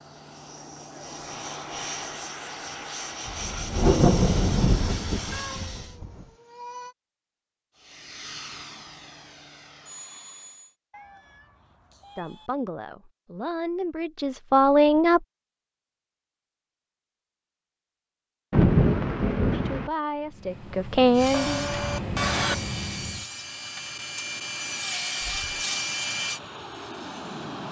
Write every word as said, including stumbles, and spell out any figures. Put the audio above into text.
Dump bungalow. London Bridge is falling up. To buy a stick of candy.